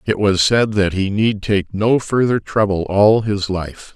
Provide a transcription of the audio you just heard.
It was said that he need take no further trouble all his life.